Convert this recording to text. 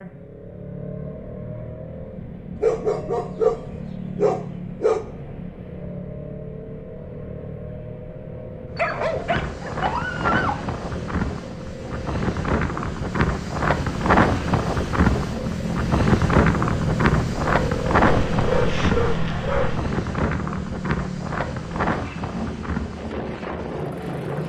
(no speech)